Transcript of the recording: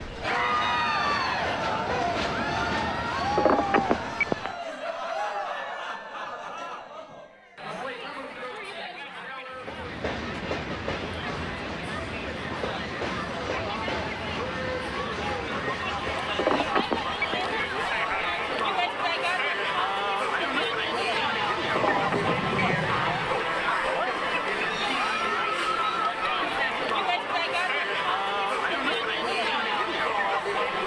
(no speech)